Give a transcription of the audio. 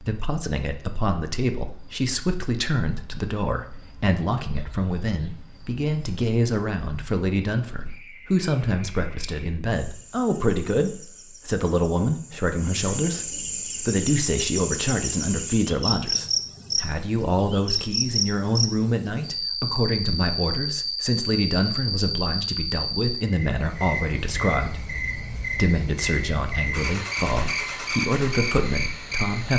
Depositing it upon the table, she swiftly turned to the door, and locking it from within, began to gaze around for Lady Dunfern, who sometimes breakfasted in bed. "Oh, pretty good," said the little woman, shrugging her shoulders, "but they do say she overcharges and underfeeds her lodgers." "Had you all those keys in your own room at night, according to my orders, since Lady Dunfern was obliged to be dealt with in the manner already described?" demanded Sir John angrily, while he ordered the footman, Tom Heffel,